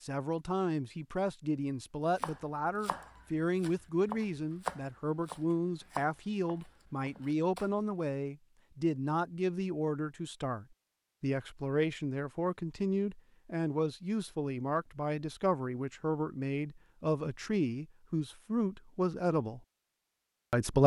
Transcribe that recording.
Several times he pressed Gideon Spilett, but the latter, fearing with good reason that Herbert's wounds, half healed, might reopen on the way, did not give the order to start. The exploration therefore continued, and was usefully marked by a discovery which Herbert made of a tree whose fruit was edible. Spilett